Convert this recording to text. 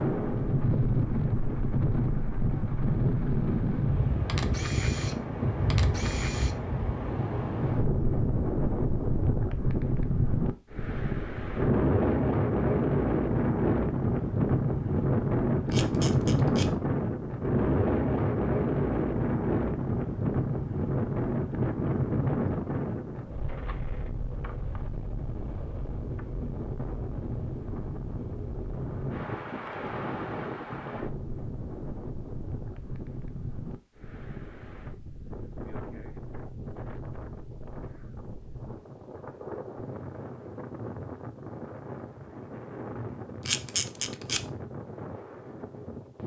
(no speech)